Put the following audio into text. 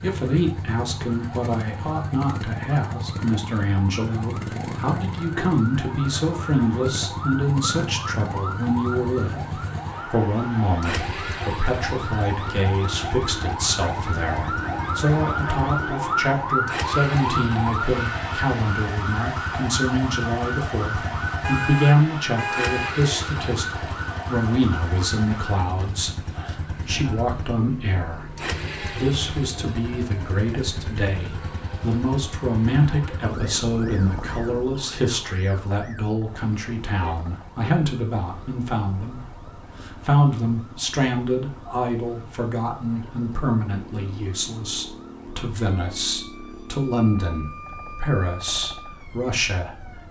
If it ain't askin' what I ought not to ask, Mr. Angelo, how did you come to be so friendless and in such trouble when you were little?" For one moment her petrified gaze fixed itself there. So at the top of Chapter 17 I put a calendar remark concerning July the 4th, and began the chapter with this statistic: Rowena was in the clouds. She walked on air. This was to be the greatest day, the most romantic episode in the colorless history of that dull country town. I hunted about and found them stranded, idle, forgotten, and permanently useless. To Venice, to London, Paris, Russia,